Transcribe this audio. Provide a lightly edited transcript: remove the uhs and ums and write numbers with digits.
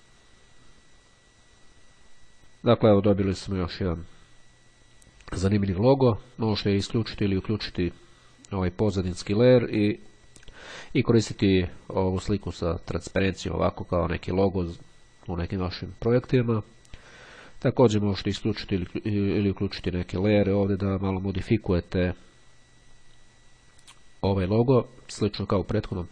Dakle, evo dobili smo još jedan zanimljiv logo. Možete isključiti ili uključiti ovaj pozadinski layer i koristiti ovu sliku sa transparencijom ovako kao neki logo u nekim vašim projektima. Također možete isključiti ili uključiti neke layere ovdje da malo modifikujete ovaj logo, slično kao u prethodnom